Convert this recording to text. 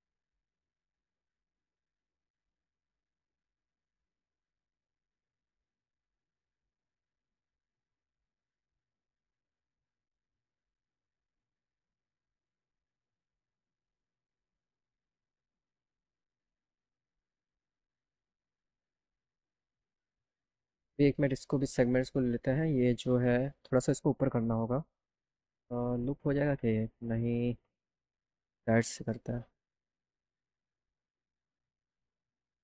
एक मिनट, इसको भी सेगमेंट्स को लेते हैं। ये जो है थोड़ा सा इसको ऊपर करना होगा। लूप हो जाएगा कि नहीं? साइड से करता है।